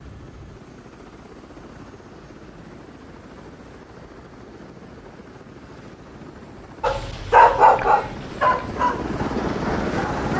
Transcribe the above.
(no speech)